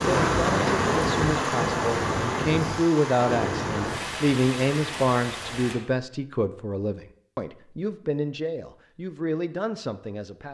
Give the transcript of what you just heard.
as soon as possible and came through without accident, leaving Amos Barnes to do the best he could for a living. You've been in jail. You've really done something as a